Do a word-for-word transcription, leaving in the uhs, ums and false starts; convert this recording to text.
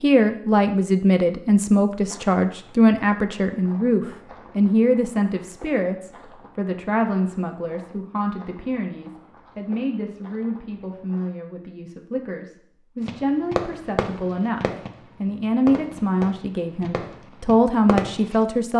Here, light was admitted and smoke discharged through an aperture in the roof, and here the scent of spirits, for the traveling smugglers who haunted the Pyrenees had made this rude people familiar with the use of liquors, was generally perceptible enough, and the animated smile she gave him told how much she felt herself